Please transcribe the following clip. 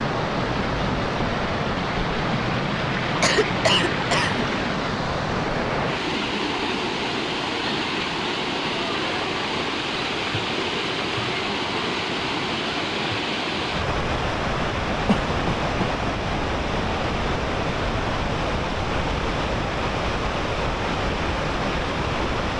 (no speech)